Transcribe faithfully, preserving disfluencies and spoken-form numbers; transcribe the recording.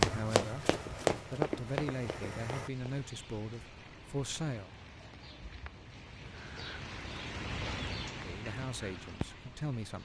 However, that up to very lately there had been a notice board of for sale. The house agents could tell me something.